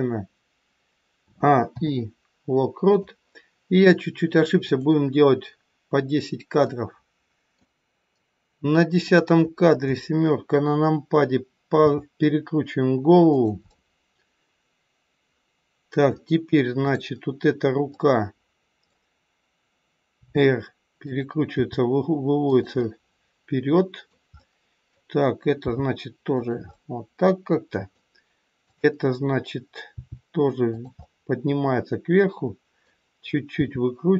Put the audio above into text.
и локрот. И я чуть-чуть ошибся, будем делать по 10 кадров. На 10-м кадре семерка на нампаде, перекручиваем голову. Так, теперь, значит, вот эта рука R перекручивается, выводится вперед. Так, это значит тоже вот так как-то. Это значит тоже поднимается кверху, чуть-чуть выкручивается.